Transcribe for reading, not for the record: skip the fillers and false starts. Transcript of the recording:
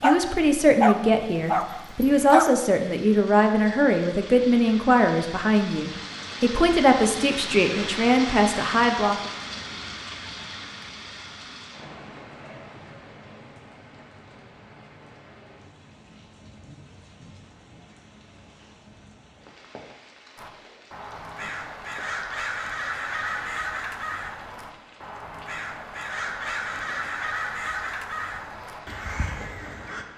He was pretty certain you'd get here, but he was also certain that you'd arrive in a hurry with a good many inquirers behind you. He pointed up a steep street which ran past a high block.